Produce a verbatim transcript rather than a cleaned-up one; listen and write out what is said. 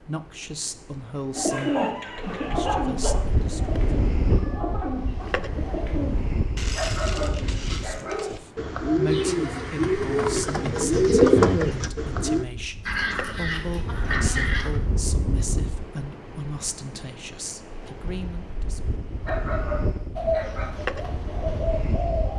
Noxious, unwholesome, mischievous, and destructive. Motive, impulse, incentive, and intimation. Humble, simple, submissive, and unostentatious. Agreement is